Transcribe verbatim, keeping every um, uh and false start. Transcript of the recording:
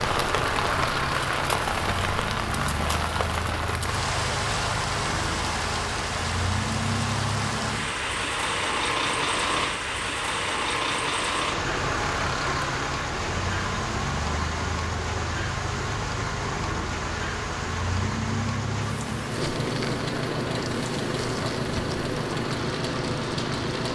(no speech)